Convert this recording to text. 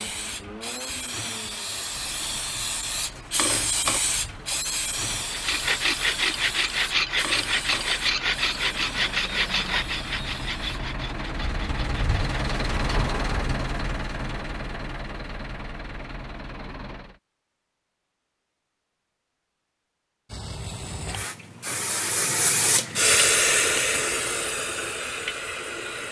(no speech)